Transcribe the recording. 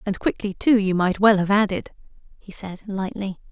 And quickly too, you might well have added," he said lightly.